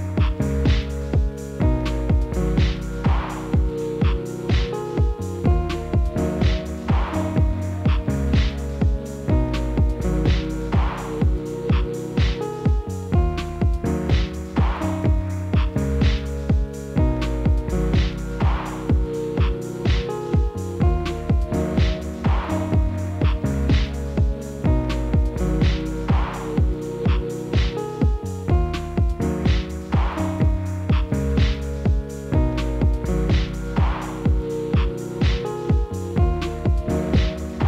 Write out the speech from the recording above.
(no speech)